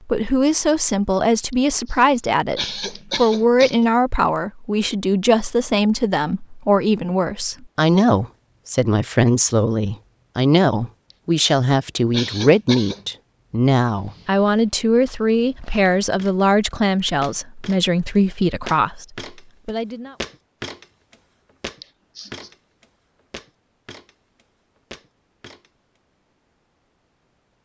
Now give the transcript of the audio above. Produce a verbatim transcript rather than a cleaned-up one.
but who is so simple as to be surprised at it? For were it in our power, we should do just the same to them, or even worse. I know, said my friend slowly. I know. We shall have to eat red meat. Now. I wanted two or three pairs of the large clamshells, measuring three feet across. But I did not...